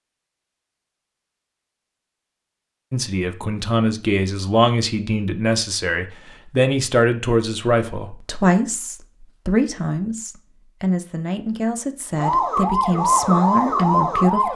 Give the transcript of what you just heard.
intensity of Quintana's gaze as long as he deemed it necessary. Then he started towards his rifle. Twice, 3 times, and as the nightingales had said, they became smaller and more beautiful.